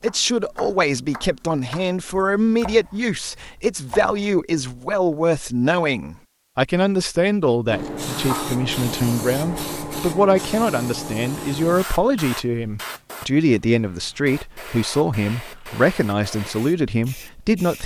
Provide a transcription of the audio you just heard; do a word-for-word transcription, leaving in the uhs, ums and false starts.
It should always be kept on hand for immediate use. Its value is well worth knowing. I can understand all that, Chief Commissioner Toon Brown, but what I cannot understand is your apology to him. Judy at the end of the street, who saw him, recognised and saluted him, did not